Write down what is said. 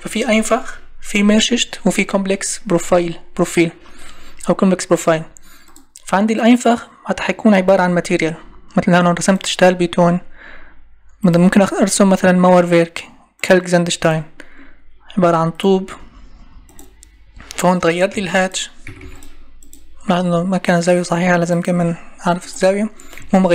ففي einfach في ميرشت وفي كومبلكس بروفيل او كومبلكس بروفايل. فعندي الأينفخ حيكون عبارة عن ماتيريال، مثل هنا رسمت شتال بيتون، ممكن ارسم مثلا ماورفيرك كالكزندشتاين عبارة عن طوب. فهون تغير لي الهاتش مع انه ما كان زاوية صحيحة، لازم كمان اعرف الزاوية.